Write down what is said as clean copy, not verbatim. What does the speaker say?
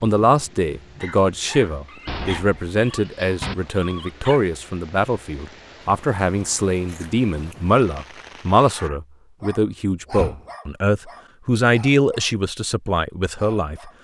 On the last day, the god Shiva is represented as returning victorious from the battlefield after having slain the demon Malasura with a huge bow. On earth, whose ideal she was to supply with her life,